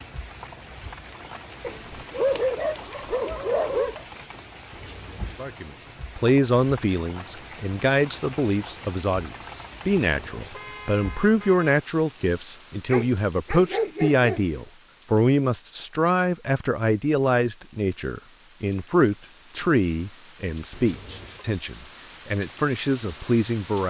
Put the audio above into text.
Argument plays on the feelings and guides the beliefs of his audience. Be natural, but improve your natural gifts until you have approached the ideal, for we must strive after idealized nature in fruit, tree, and speech. Attention, and it furnishes a pleasing variety.